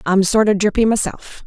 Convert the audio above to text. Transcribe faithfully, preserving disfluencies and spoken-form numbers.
I'm sort of drippy myself.